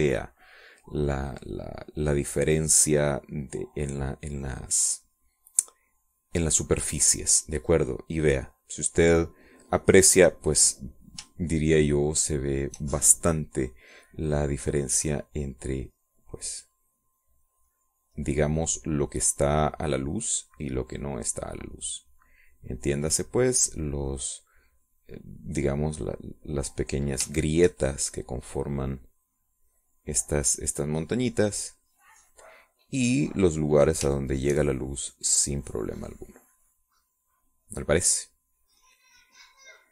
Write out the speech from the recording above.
sea la diferencia en las superficies, ¿de acuerdo? Y vea, si usted aprecia, pues diría yo, se ve bastante la diferencia entre, pues, digamos, lo que está a la luz y lo que no está a la luz. Entiéndase, pues, digamos, las pequeñas grietas que conforman estas montañitas y los lugares a donde llega la luz sin problema alguno. ¿No le parece?